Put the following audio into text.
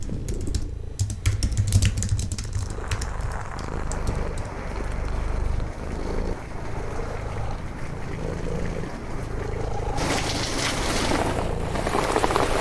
(no speech)